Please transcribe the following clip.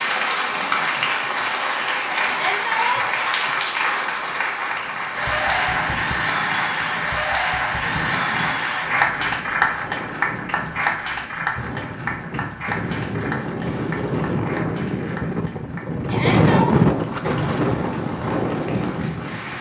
(no speech)